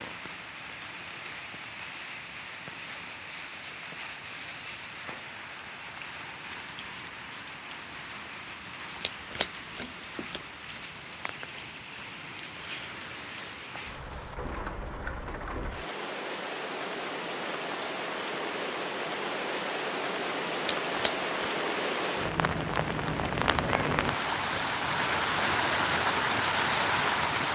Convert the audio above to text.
(no speech)